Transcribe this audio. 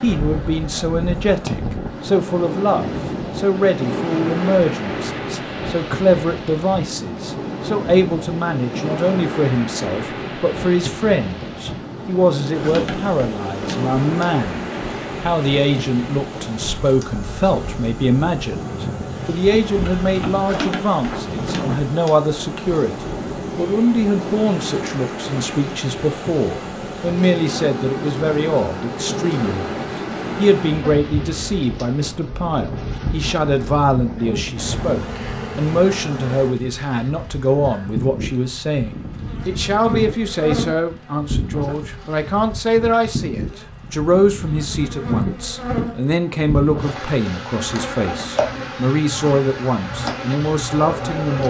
He who had been so energetic, so full of love, so ready for all emergencies, so clever at devices, so able to manage not only for himself but for his friends. He was, as it were, paralyzed and unmanned. How the agent looked and spoke and felt may be imagined, for the agent had made large advances and had no other security. Burundi had borne such looks and speeches before, and merely said that it was very odd, extremely odd. He had been greatly deceived by Mr. Pyle. He shuddered violently as she spoke, and motioned to her with his hand not to go on with what she was saying. "It shall be if you say so," answered George, "but I can't say that I see it." George rose from his seat at once, and then came a look of pain across his face. Marie saw it at once, and almost loved him the more